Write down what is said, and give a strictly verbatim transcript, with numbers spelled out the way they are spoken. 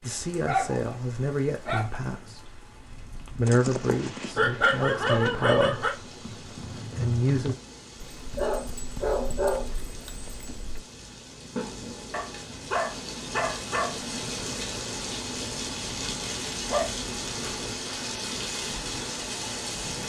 The sea I sail has never yet been passed. Minerva breathes and floats on the power and uses